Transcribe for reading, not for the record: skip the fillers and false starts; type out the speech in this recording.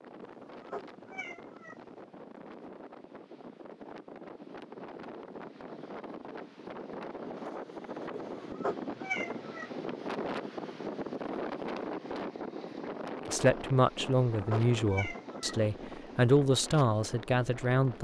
Slept much longer than usual, and all the stars had gathered round them.